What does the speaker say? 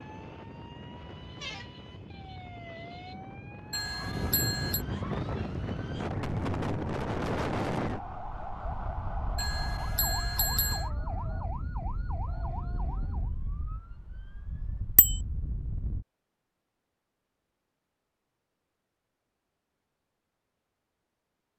(no speech)